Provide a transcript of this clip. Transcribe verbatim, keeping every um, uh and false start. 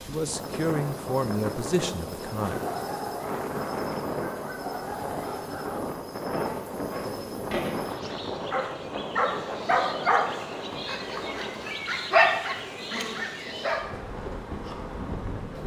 She was securing for me a position of the kind.